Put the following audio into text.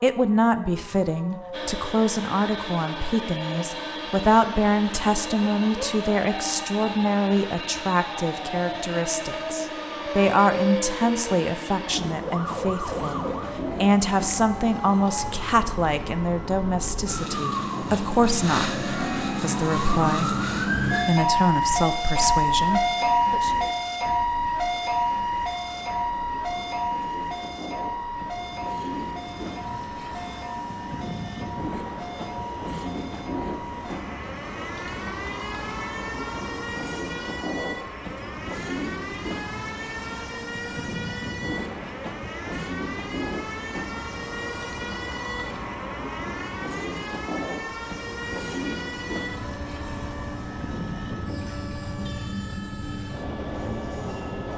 It would not be fitting to close an article on Pekingese without bearing testimony to their extraordinarily attractive characteristics. They are intensely affectionate and faithful, and have something almost cat-like in their domesticity. "Of course not," was the reply, in a tone of self-persuasion.